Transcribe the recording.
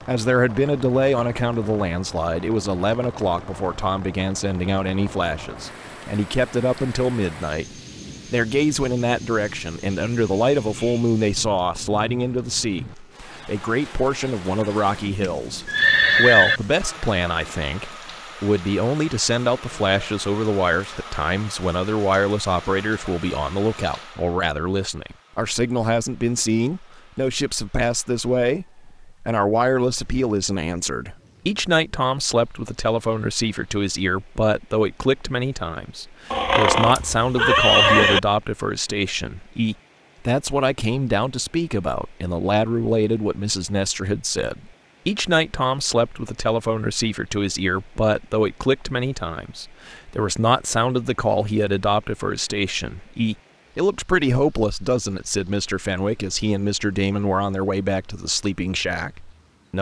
As there had been a delay on account of the landslide, it was 11 o'clock before Tom began sending out any flashes, and he kept it up until midnight. Their gaze went in that direction, and under the light of a full moon they saw, sliding into the sea, a great portion of one of the rocky hills. Well, the best plan, I think, would be only to send out the flashes over the wires at times when other wireless operators will be on the lookout, or rather listening. Our signal hasn't been seen, no ships have passed this way, and our wireless appeal isn't answered. Each night Tom slept with the telephone receiver to his ear, but though it clicked many times, there was not sound of the call he had adopted for his station. That's what I came down to speak about, and the lad related what Mrs. Nestor had said. Each night Tom slept with the telephone receiver to his ear, but though it clicked many times, there was not sound of the call he had adopted for his station. It looks pretty hopeless, doesn't it, said Mr. Fenwick as he and Mr. Damon were on their way back to the sleeping shack.